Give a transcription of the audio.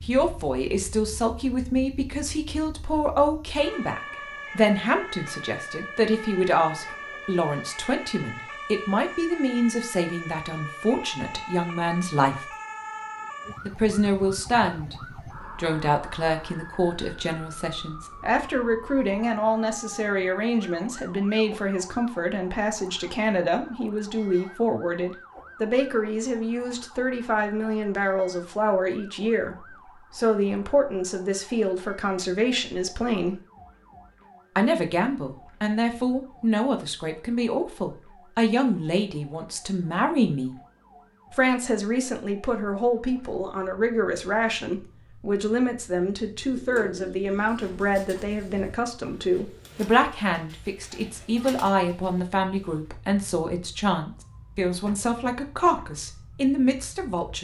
Purefoy is still sulky with me because he killed poor old Caneback. Then Hampton suggested that if he would ask Lawrence Twentyman, it might be the means of saving that unfortunate young man's life. The prisoner will stand, droned out the clerk in the Court of General Sessions. After recruiting and all necessary arrangements had been made for his comfort and passage to Canada, he was duly forwarded. The bakeries have used 35 million barrels of flour each year, so the importance of this field for conservation is plain. I never gamble, and therefore no other scrape can be awful. A young lady wants to marry me. France has recently put her whole people on a rigorous ration, which limits them to 2/3 of the amount of bread that they have been accustomed to. The Black Hand fixed its evil eye upon the family group and saw its chance. Feels oneself like a carcass in the midst of vultures.